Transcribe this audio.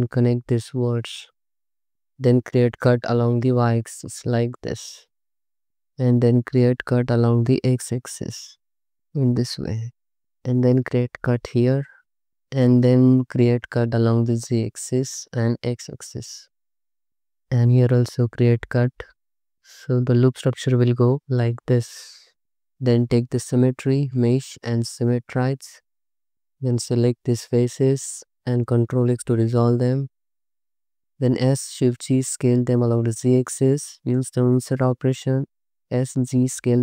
connect these words. Then create cut along the y-axis like this. And then create cut along the x-axis in this way. And then create cut here. And then create cut along the z-axis and x-axis. And here also create cut. So the loop structure will go like this. Then take the symmetry, mesh and symmetrize. Then select these faces and Ctrl X to resolve them. Then S Shift G scale them along the z-axis. Use the insert operation. S G scale